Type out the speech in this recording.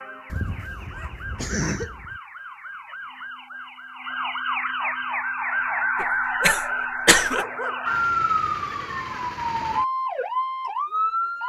(no speech)